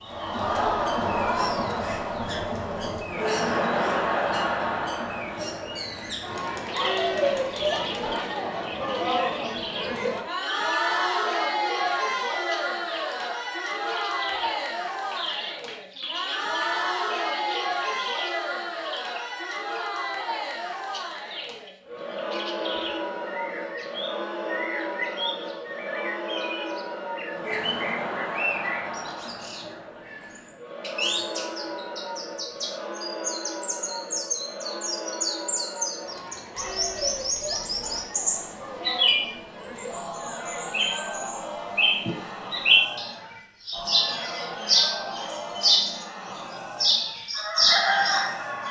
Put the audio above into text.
(no speech)